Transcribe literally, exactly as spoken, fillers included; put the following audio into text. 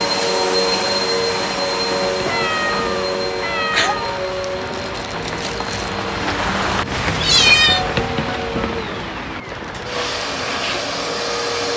(no speech)